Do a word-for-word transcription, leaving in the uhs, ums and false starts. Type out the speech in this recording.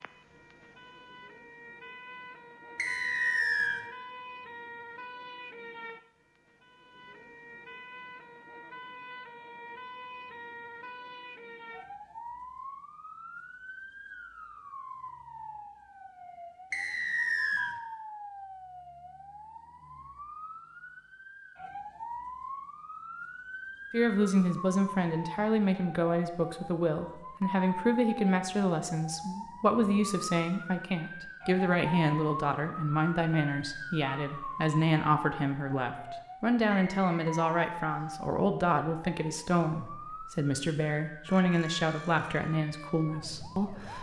Fear of losing his bosom friend entirely made him go at his books with a will, and having proved that he could master the lessons, what was the use of saying, I can't? Give the right hand, little daughter, and mind thy manners, he added, as Nan offered him her left. Run down and tell him it is all right, Franz, or old Dot will think it is stolen, said Mister Bear, joining in the shout of laughter at Nan's coolness.